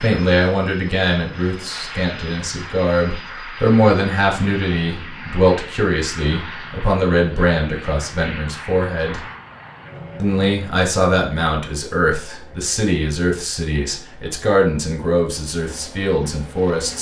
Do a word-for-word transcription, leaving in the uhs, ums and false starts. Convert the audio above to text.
Faintly I wondered again at Ruth's scantiness of garb. Her more than half nudity dwelt curiously upon the red brand across Ventnor's forehead. Suddenly I saw that mount as Earth, the city as Earth's cities, its gardens and groves as Earth's fields and forests.